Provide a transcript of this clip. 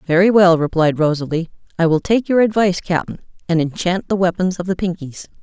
"Very well," replied Rosalie. "I will take your advice, Captain, and enchant the weapons of the Pinkies."